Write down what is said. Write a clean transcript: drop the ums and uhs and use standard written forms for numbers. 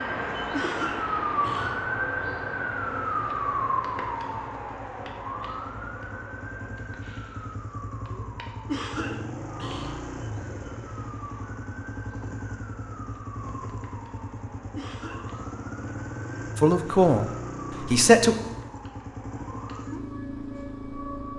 Full of corn, he set to...